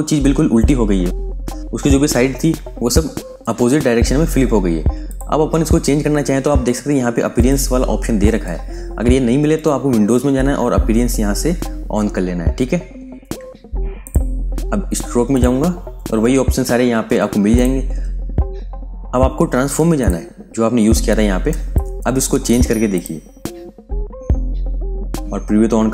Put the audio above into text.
चीज़ बिल्कुल उल्टी हो गई है, उसकी जो भी साइड थी वो सब अपोजिट डायरेक्शन में फ्लिप हो गई है। अब अपन इसको चेंज करना चाहें तो आप देख सकते हैं यहाँ पे अपीयरेंस वाला ऑप्शन दे रखा है। अगर ये नहीं मिले तो आपको विंडोज़ में जाना है और अपीयरेंस यहाँ से ऑन कर लेना है, ठीक है। अब स्ट्रोक में जाऊँगा और वही ऑप्शन सारे यहाँ पे आपको मिल जाएंगे। अब आपको ट्रांसफॉर्म में जाना है जो आपने यूज़ किया था यहाँ पे। अब इसको चेंज करके देखिए और प्रीव्यू तो ऑन